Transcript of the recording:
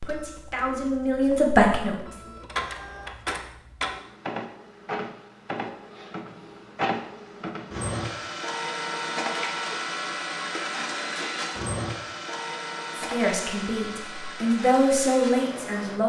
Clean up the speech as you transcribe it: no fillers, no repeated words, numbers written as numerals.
20,000 millions of banknotes. Scarce can beat, and though so late and low.